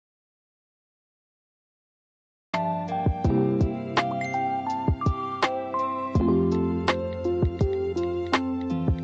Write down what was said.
(no speech)